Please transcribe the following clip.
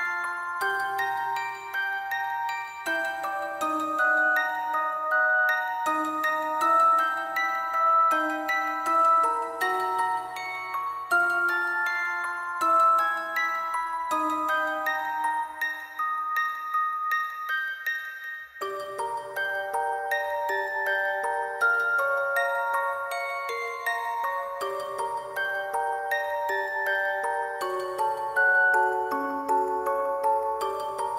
(no speech)